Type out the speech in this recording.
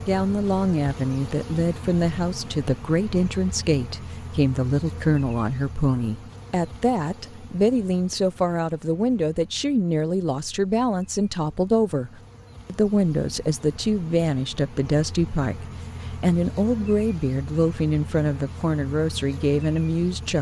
Down the long avenue that led from the house to the great entrance gate came the Little Colonel on her pony. At that, Betty leaned so far out of the window that she nearly lost her balance and toppled over the windows as the two vanished up the dusty pike, and an old graybeard loafing in front of the corner grocery gave an amused chuckle.